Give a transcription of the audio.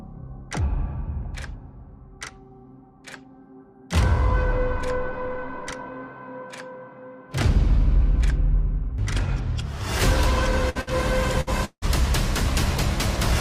(no speech)